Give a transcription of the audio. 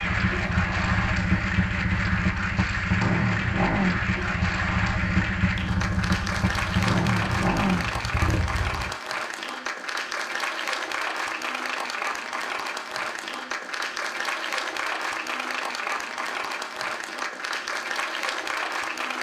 (no speech)